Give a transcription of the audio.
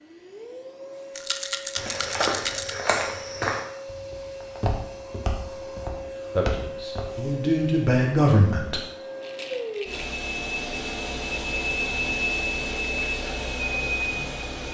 Subjects were due to bad government.